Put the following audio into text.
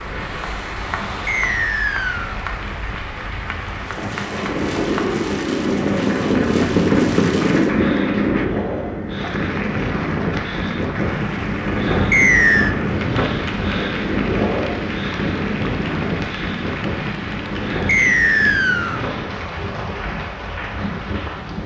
(no speech)